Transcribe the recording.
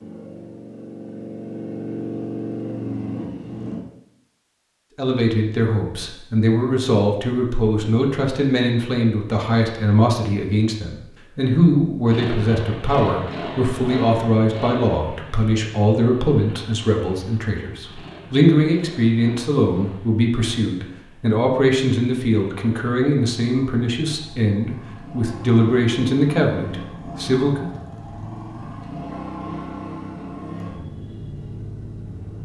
Elevated their hopes, and they were resolved to repose no trust in men inflamed with the highest animosity against them, and who, were they possessed of power, were fully authorized by law to punish all their opponents as rebels and traitors. Lingering expedients alone will be pursued, and operations in the field concurring in the same pernicious end with deliberations in the cabinet, civil